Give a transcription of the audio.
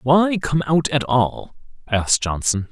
"Why come out at all?" asked Johnson.